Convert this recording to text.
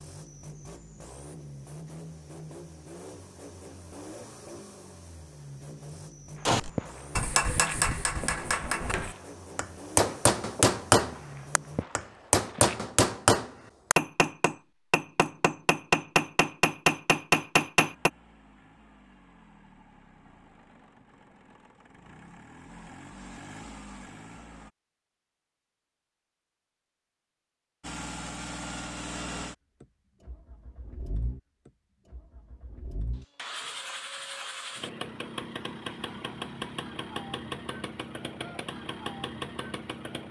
(no speech)